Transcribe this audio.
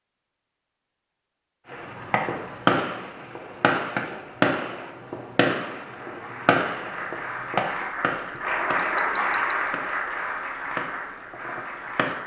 (no speech)